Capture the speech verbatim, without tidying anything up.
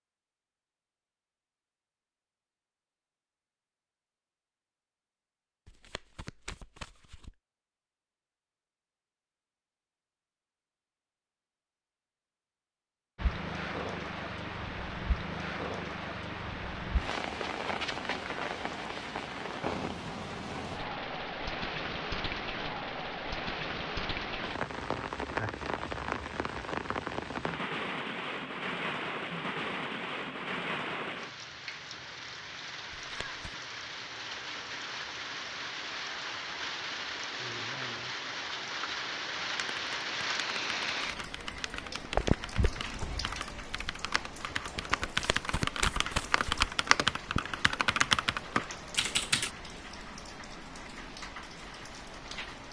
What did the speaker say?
(no speech)